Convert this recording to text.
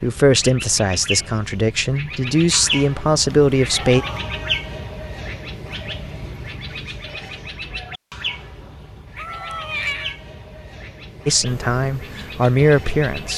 who first emphasized this contradiction, deduced the impossibility of space. Space and time are mere appearance.